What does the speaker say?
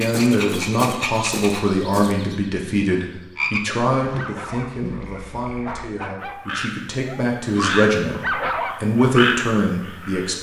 And that it was not possible for the army to be defeated, he tried to bethink him of a fine tale which he could take back to his regiment, and with it turn the